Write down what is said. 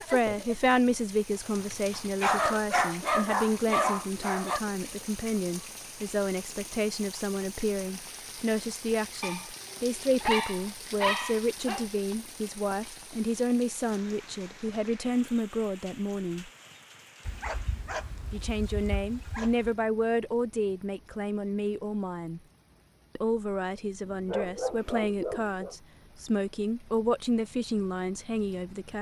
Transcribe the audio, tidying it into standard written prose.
Frere, who found Mrs. Vickers' conversation a little tiresome, and had been glancing from time to time at the companion, as though in expectation of someone appearing, noticed the action. These three people were Sir Richard Devine, his wife, and his only son, Richard, who had returned from abroad that morning. You change your name, you never by word or deed make claim on me or mine. All varieties of undress were playing at cards, smoking, or watching the fishing lines hanging over the cabin.